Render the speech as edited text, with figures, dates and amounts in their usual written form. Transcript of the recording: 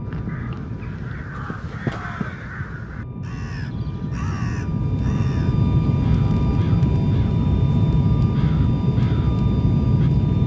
(no speech)